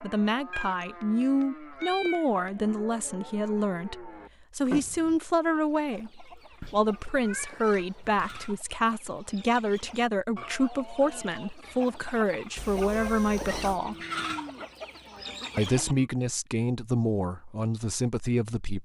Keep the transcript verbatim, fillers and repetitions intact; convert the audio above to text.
But the magpie knew no more than the lesson he had learned, so he soon fluttered away, while the prince hurried back to his castle to gather together a troop of horsemen full of courage for whatever might befall. By this meekness gained the more on the sympathy of the people.